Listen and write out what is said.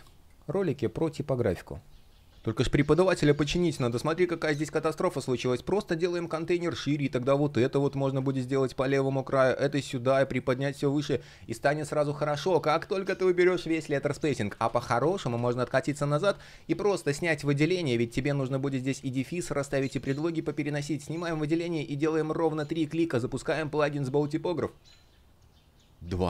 Ролики про типографику. Только ж преподавателя починить надо. Смотри, какая здесь катастрофа случилась. Просто делаем контейнер шире, и тогда вот это вот можно будет сделать по левому краю, это сюда, и приподнять все выше, и станет сразу хорошо, как только ты уберешь весь letterspacing. А по-хорошему можно откатиться назад и просто снять выделение, ведь тебе нужно будет здесь и дефис расставить, и предлоги попереносить. Снимаем выделение и делаем ровно 3 клика, запускаем плагин с Bold Typograph. 2.